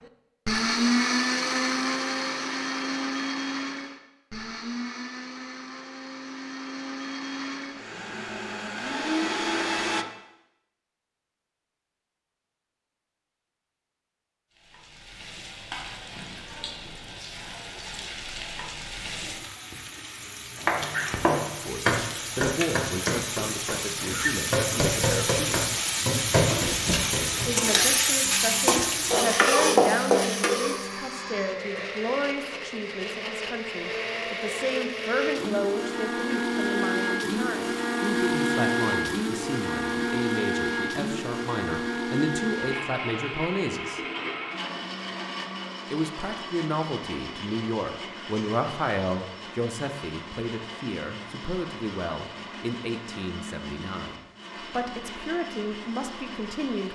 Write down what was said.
Achievements of his country with the same fervent glow which they produced from the mind of the time. He did E-flat minor, the C minor, the A major, the F-sharp minor, and the 2 A-flat major polonaises. It was practically a novelty to New York when Raphael Josephi played it here superlatively well in 1879. But its purity must be continued